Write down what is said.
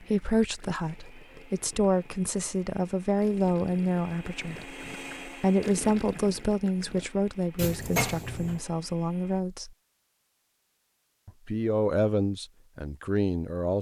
He approached the hut. Its door consisted of a very low and narrow aperture, and it resembled those buildings which road laborers construct for themselves along the roads. P.O. Evans and Green are all